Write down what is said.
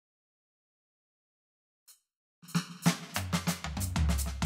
(no speech)